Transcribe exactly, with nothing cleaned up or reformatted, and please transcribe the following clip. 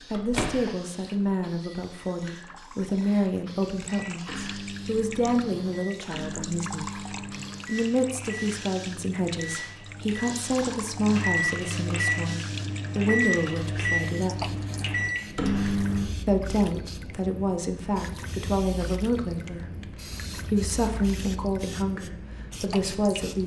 At this table sat a man of about forty, with a merry and open countenance, who was dandling a little child on his knee. In the midst of these gardens and hedges, he caught sight of a small house of a single story, the window of which was lighted up. Without doubt that it was, in fact, the dwelling of a road laborer. He was suffering from cold and hunger, but this was at least